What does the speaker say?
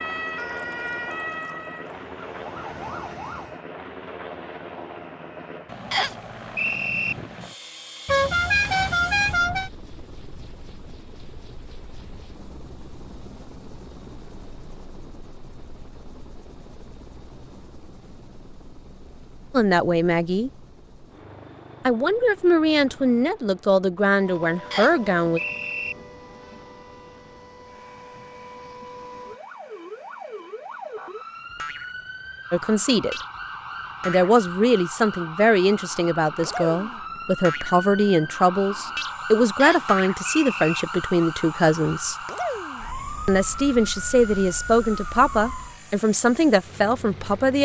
In that way, Maggie. I wonder if Marie Antoinette looked all the grander when her gown was... conceded. And there was really something very interesting about this girl, with her poverty and troubles. It was gratifying to see the friendship between the two cousins. Unless Stephen should say that he has spoken to Papa, and from something that fell from Papa the